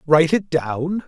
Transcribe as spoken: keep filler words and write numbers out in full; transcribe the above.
Write it down.